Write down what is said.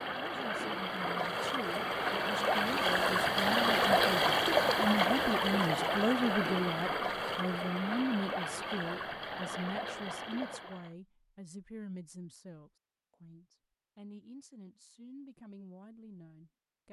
Global with delight over a monumental spirit as matchless in its way as the pyramids themselves, Queens. And the incident soon becoming widely known,